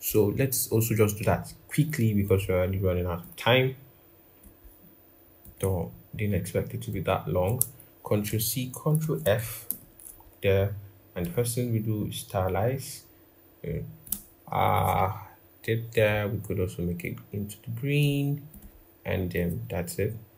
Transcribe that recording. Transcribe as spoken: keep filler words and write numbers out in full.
So let's also just do that quickly because we're already running out of time. Don't didn't expect it to be that long. Control C, Control F there, and the first thing we do is stylize. Okay. Ah, uh, did there. We could also make it into the green, and then that's it.